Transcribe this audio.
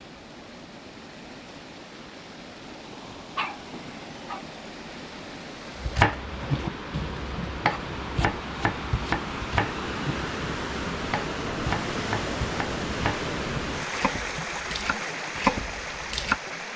(no speech)